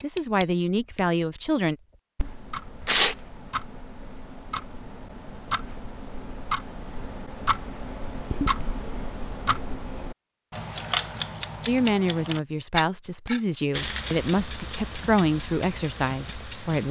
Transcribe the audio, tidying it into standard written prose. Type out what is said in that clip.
This is why the unique value of children clear mannerism of your spouse displeases you, and it must be kept growing through exercise, or it